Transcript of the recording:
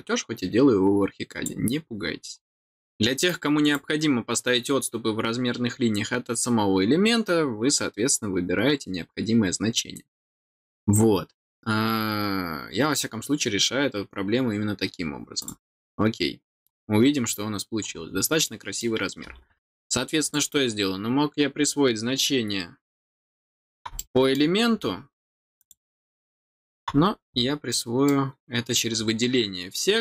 платеж, хоть и делаю его в Архикаде. Не пугайтесь. Для тех, кому необходимо поставить отступы в размерных линиях от самого элемента, вы, соответственно, выбираете необходимое значение. Вот. Я, во всяком случае, решаю эту проблему именно таким образом. Окей. Увидим, что у нас получилось. Достаточно красивый размер. Соответственно, что я сделал? Ну, мог я присвоить значение по элементу, но я присвою это через выделение всех.